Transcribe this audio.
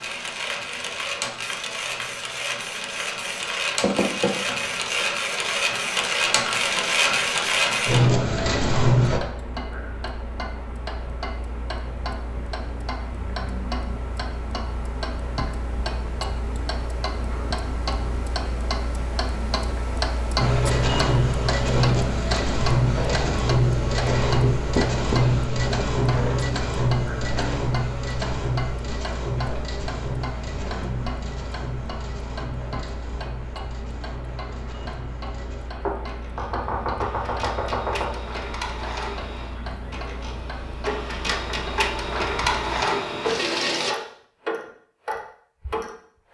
(no speech)